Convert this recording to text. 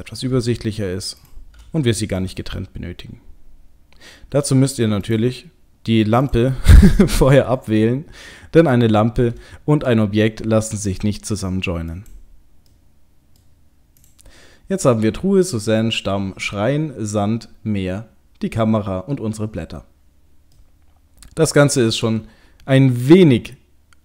etwas übersichtlicher ist und wir sie gar nicht getrennt benötigen. Dazu müsst ihr natürlich die Lampe vorher abwählen, denn eine Lampe und ein Objekt lassen sich nicht zusammen joinen. Jetzt haben wir Truhe, Suzanne, Stamm, Schrein, Sand, Meer, die Kamera und unsere Blätter. Das Ganze ist schon ein wenig